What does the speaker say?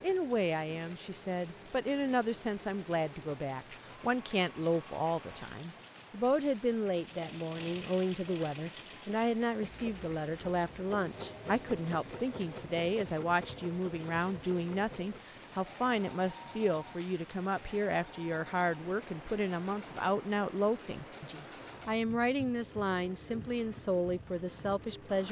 "In a way I am," she said, "but in another sense I'm glad to go back. One can't loaf all the time." The boat had been late that morning, owing to the weather, and I had not received the letter till after lunch. "I couldn't help thinking to day, as I watched you moving round doing nothing, how fine it must feel for you to come up here after your hard work and put in a month of out and out loafing. I am writing this line simply and solely for the selfish pleasure